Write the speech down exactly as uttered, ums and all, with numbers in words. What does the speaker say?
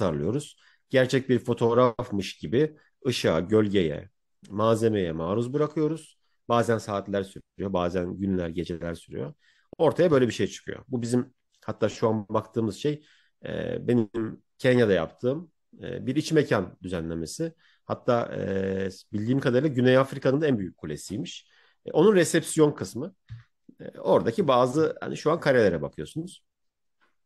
tasarlıyoruz. Gerçek bir fotoğrafmış gibi ışığa, gölgeye, malzemeye maruz bırakıyoruz. Bazen saatler sürüyor, bazen günler, geceler sürüyor. Ortaya böyle bir şey çıkıyor. Bu bizim hatta şu an baktığımız şey e, benim Kenya'da yaptığım e, bir iç mekan düzenlemesi. Hatta e, bildiğim kadarıyla Güney Afrika'nın da en büyük kulesiymiş. E, onun resepsiyon kısmı. E, oradaki bazı hani şu an karelere bakıyorsunuz.